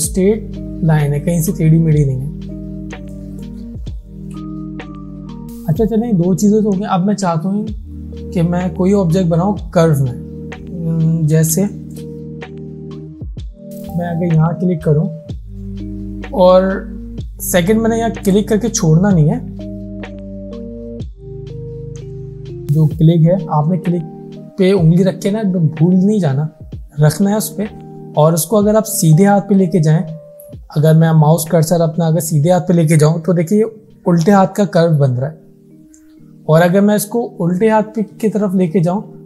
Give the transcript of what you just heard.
Straight line है, कहीं से टेढ़ी मेढ़ी नहीं है। अच्छा चलें, दो चीज़ें तो हो गई। अब मैं चाहता हूँ कि मैं कोई ऑब्जेक्ट बनाऊँ कर्व में। जैसे मैं अगर यहाँ क्लिक करूँ और सेकंड मैंने यहाँ क्लिक करके छोड़ना नहीं है, जो क्लिक है आपने क्लिक पे उंगली रख के ना भूल नहीं जाना, रखना है उस पर। और उसको अगर आप सीधे हाथ पे लेके जाएं, अगर मैं माउस कर्सर अपना अगर सीधे हाथ पे लेके जाऊं तो देखिए उल्टे हाथ का कर्व बन रहा है। और अगर मैं इसको उल्टे हाथ पे की तरफ लेके जाऊं